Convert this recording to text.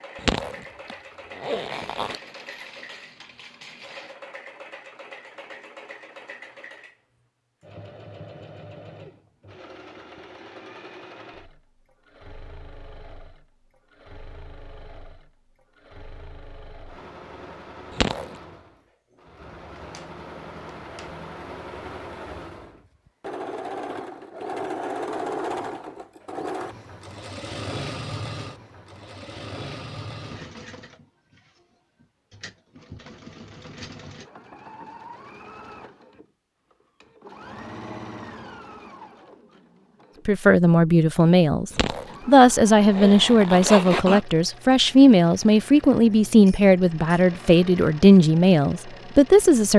Prefer the more beautiful males. Thus, as I have been assured by several collectors, fresh females may frequently be seen paired with battered, faded, or dingy males, but this is a